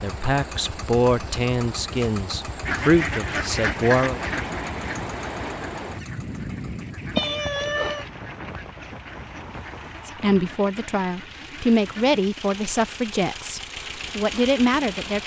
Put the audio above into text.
Their packs bore tanned skins, fruit of the saguaro. And before the trial, to make ready for the suffragettes. What did it matter that their